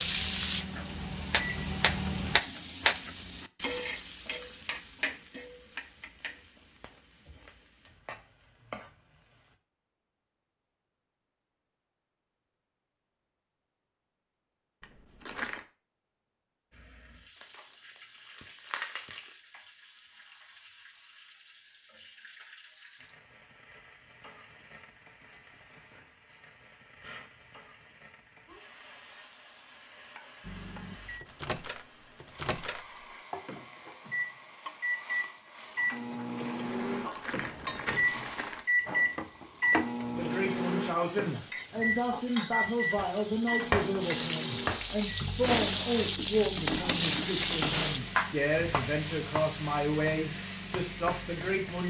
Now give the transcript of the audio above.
And thus in battle vile the knights will overcome, and spawn all swarms upon his victory men. Dare to venture across my way, to stop the great one.